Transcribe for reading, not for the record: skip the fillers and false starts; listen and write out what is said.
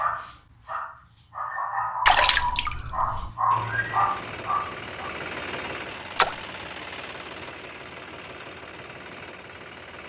(no speech)